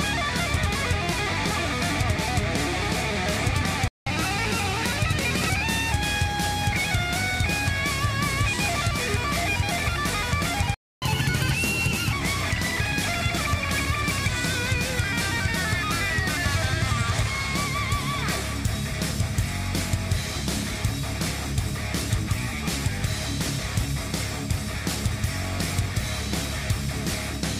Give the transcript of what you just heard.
(no speech)